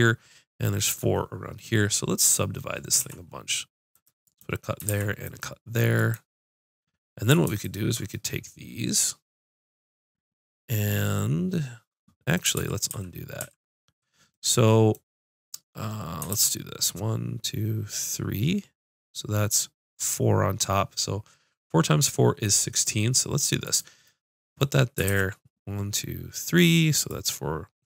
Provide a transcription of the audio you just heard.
here, and there's 4 around here. So let's subdivide this thing a bunch. Put a cut there and a cut there. And then what we could do is we could take these and actually let's undo that. So let's do this. 1, 2, 3. So that's 4 on top. So 4 times 4 is 16. So let's do this. Put that there. 1, 2, 3. So that's 4